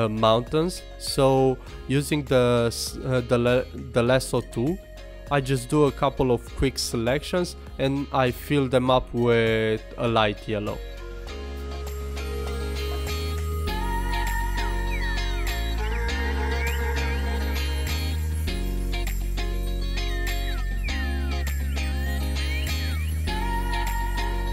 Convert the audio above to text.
mountains. So using the lasso tool, I just do a couple of quick selections and I fill them up with a light yellow.